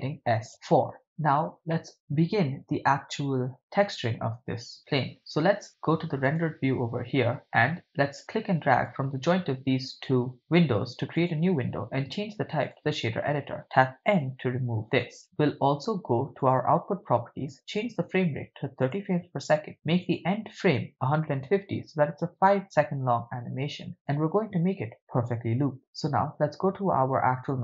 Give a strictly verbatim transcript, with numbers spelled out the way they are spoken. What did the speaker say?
as four. Now let's begin the actual texturing of this plane. So let's go to the rendered view over here and let's click and drag from the joint of these two windows to create a new window and change the type to the shader editor. Tap N to remove this. We'll also go to our output properties, change the frame rate to thirty frames per second, make the end frame one hundred fifty so that it's a five second long animation, and we're going to make it perfectly loop. So now let's go to our actual